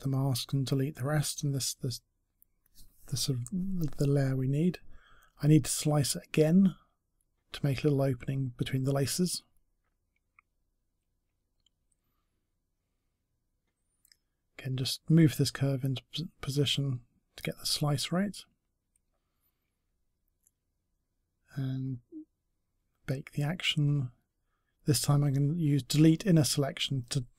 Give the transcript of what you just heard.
the mask and delete the rest, and this sort of the layer we need. I need to slice it again to make a little opening between the laces. Again, just move this curve into position to get the slice right. And bake the action. This time I'm going to use delete inner selection to